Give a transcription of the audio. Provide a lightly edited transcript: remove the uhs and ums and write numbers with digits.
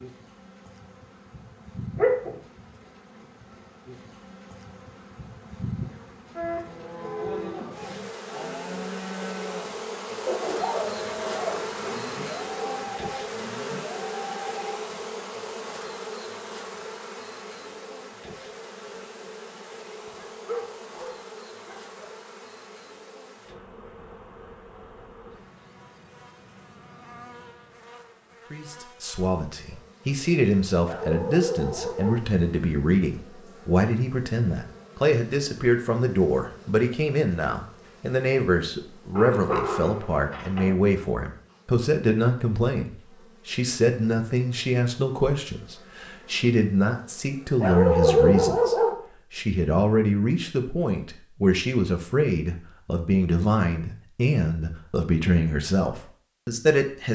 Priest suavity. He seated himself at a distance and pretended to be reading. Why did he pretend that? Clay had disappeared from the door, but he came in now, and the neighbors reverently fell apart and made way for him. Cosette did not complain. She said nothing, she asked no questions. She did not seek to learn his reasons. She had already reached the point where she was afraid of being divined and of betraying herself. That it has